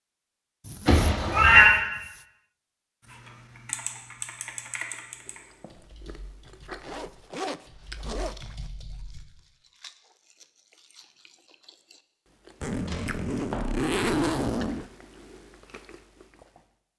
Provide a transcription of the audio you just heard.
(no speech)